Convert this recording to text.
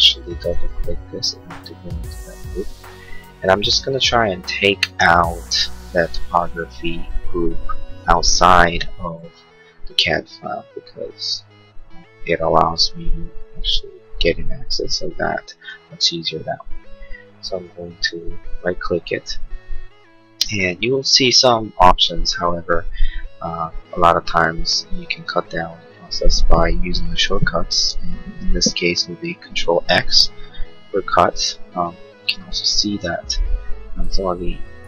actually double click this and to go into that group. And I'm just going to try and take out that topography group outside of the CAD file because it allows me to actually get an access of that much easier that way. So I'm going to right click it, and you will see some options. However, a lot of times you can cut down the process by using the shortcuts. In this case, it will be Control X for cut. You can also see that some of the